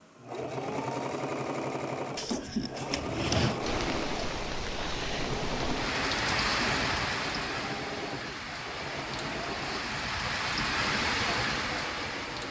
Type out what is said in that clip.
(no speech)